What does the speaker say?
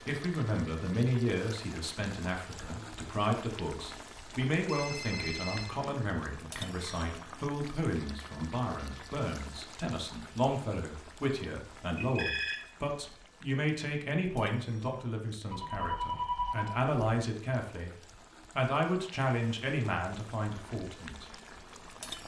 If we remember the many years he has spent in Africa, deprived of books, we may well think it an uncommon memory that can recite whole poems from Byron, Burns, Tennyson, Longfellow, Whittier, and Lowell. But you may take any point in Dr. Livingstone's character and analyse it carefully, and I would challenge any man to find a fault in it.